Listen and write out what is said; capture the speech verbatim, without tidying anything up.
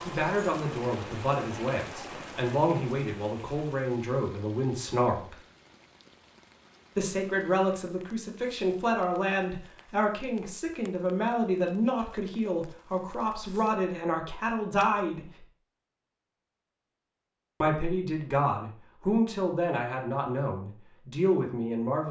He battered on the door with the butt of his lance, and long he waited while the cold rain drove and the wind snarled. "The sacred relics of the crucifixion fled our land. Our king, sickened of a malady that naught could heal, our crops rotted and our cattle died. My pity did God, whom till then I had not known, deal with me in marvelous